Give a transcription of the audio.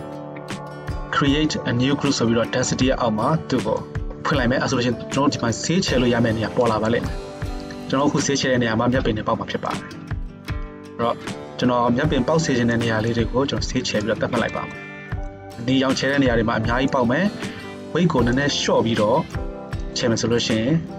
create a new group ဆိုပြီးတော့ density အောက်မှာသူ့ကိုဖွင့်လိုက်မယ်အဲဆိုလို့ရှိရင်ကျွန်တော်ဒီမှာ save ချဲလို့ရမယ့်နေရာပေါ်လာပါလိမ့်မယ်ကျွန်တော်အခု save ချဲတဲ့နေရာမှာမျက်ပင်တွေပေါက်မှာဖြစ်ပါတယ်အဲ့တော့ကျွန်တော်မျက်ပင်ပေါက်စေခြင်းတဲ့နေရာလေးတွေကိုကျွန်တော် save ချဲပြီးတော့သတ်မှတ်လိုက်ပါမယ်ဒီရောင်ချဲတဲ့နေရာတွေမှာအများကြီးပေါက်မယ် weight ကိုနည်းနည်း short ပြီးတော့ချဲမယ်ဆိုလို့ရှိရင်